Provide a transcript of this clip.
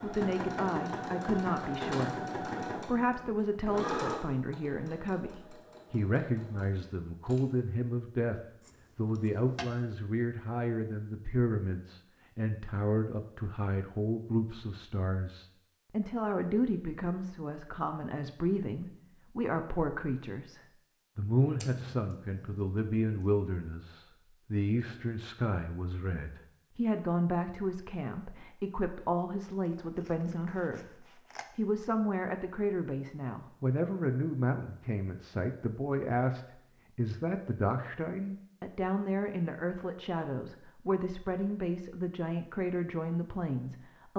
With the naked eye, I could not be sure. Perhaps there was a telescope finder here in the cubby. He recognized them, cold in him of death, though the outlines reared higher than the pyramids, and towered up to hide whole groups of stars. Until our duty becomes to us common as breathing, we are poor creatures. The moon had sunk into the Libyan wilderness. The eastern sky was red. He had gone back to his camp, equipped all his lights with the Benson curve. He was somewhere at the crater base now. Whenever a new mountain came in sight, the boy asked, "Is that the Dachstein?" Down there in the earthlit shadows, where the spreading base of the giant crater joined the plains, a